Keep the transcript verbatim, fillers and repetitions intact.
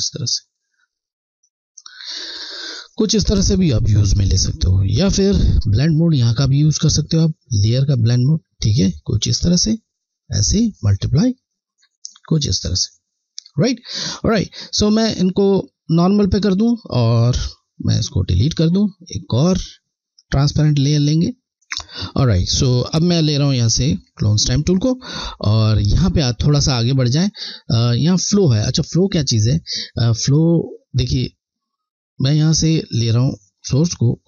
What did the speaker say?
इस तरह से कुछ इस तरह से भी आप यूज में ले सकते हो, या फिर ब्लेंड मोड यहाँ का भी यूज कर सकते हो आप, लेयर का ब्लेंड मोड, ठीक है, कुछ इस तरह से, ऐसे मल्टीप्लाई, कुछ इस तरह से, राइट राइट। सो मैं इनको नॉर्मल पे कर दूं और मैं इसको डिलीट कर दूं, एक और ट्रांसपेरेंट लेयर लेंगे। ऑलराइट, सो अब मैं ले रहा हूँ यहाँ से क्लोन स्टैम्प टूल को और यहाँ पे थोड़ा सा आगे बढ़ जाए। यहाँ फ्लो है, अच्छा फ्लो क्या चीज़ है, फ्लो देखिए मैं यहाँ से ले रहा हूँ सोर्स को